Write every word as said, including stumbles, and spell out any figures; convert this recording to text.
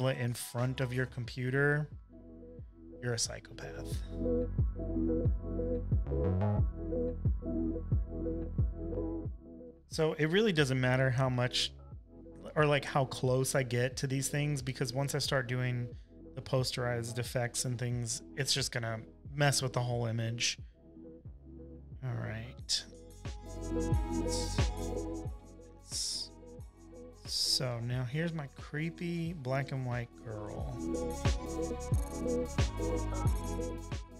in front of your computer, you're a psychopath. So it really doesn't matter how much or like how close I get to these things, because once I start doing the posterized effects and things, it's just gonna mess with the whole image. All right. So now here's my creepy black and white girl.